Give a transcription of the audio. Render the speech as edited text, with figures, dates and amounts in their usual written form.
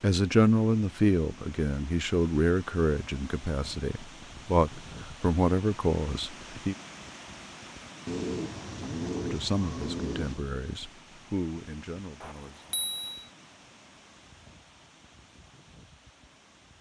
As a general in the field, again, he showed rare courage and capacity, but, from whatever cause, he to some of his contemporaries, who, in general powers,